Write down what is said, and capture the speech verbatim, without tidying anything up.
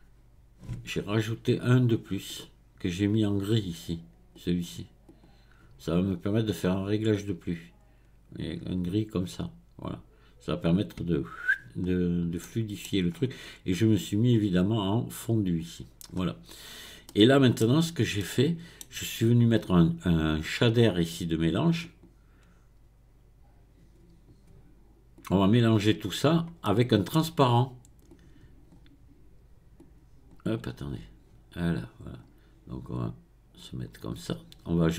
J'ai rajouté un de plus que j'ai mis en gris ici, celui-ci. Ça va me permettre de faire un réglage de plus. Et un gris comme ça, voilà. Ça va permettre de, de, de fluidifier le truc. Et je me suis mis évidemment en fondu ici, voilà. Et là maintenant, ce que j'ai fait, je suis venu mettre un, un shader ici de mélange. On va mélanger tout ça avec un transparent. Hop, attendez. Voilà, voilà. Donc on va se mettre comme ça. On va